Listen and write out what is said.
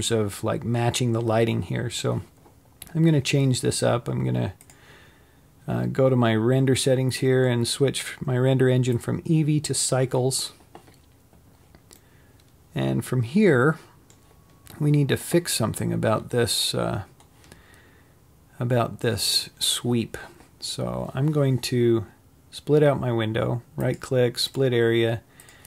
of like matching the lighting here. So I'm going to change this up. I'm going to go to my render settings here and switch my render engine from Eevee to Cycles. And from here, we need to fix something about this sweep. So I'm going to split out my window, right-click, split area,